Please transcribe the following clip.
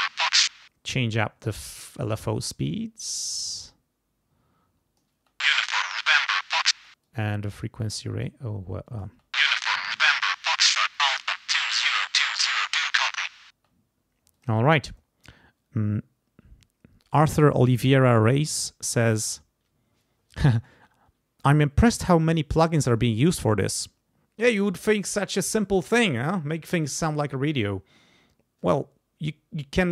Change up the LFO speeds. And the frequency rate. Oh, well. All right. Arthur Oliveira Reyes says, I'm impressed how many plugins are being used for this. Yeah, you would think such a simple thing, huh? Make things sound like a radio. Well, you can